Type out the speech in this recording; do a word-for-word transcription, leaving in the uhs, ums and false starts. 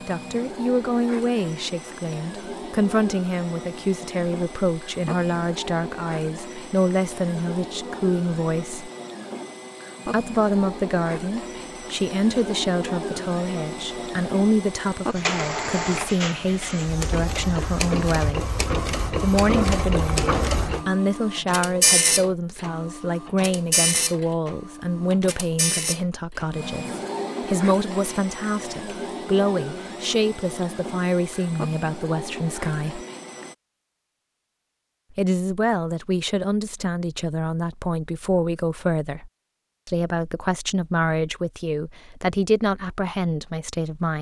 "Doctor, you are going away," she exclaimed, confronting him with accusatory reproach in her large dark eyes, no less than in her rich, cooing voice. At the bottom of the garden, she entered the shelter of the tall hedge, and only the top of her head could be seen hastening in the direction of her own dwelling. The morning had been windy, and little showers had sowed themselves like rain against the walls and window panes of the Hintock cottages. His motive was fantastic, glowing, shapeless as the fiery scenery about the western sky. It is as well that we should understand each other on that point before we go further. About the question of marriage with you, that he did not apprehend my state of mind.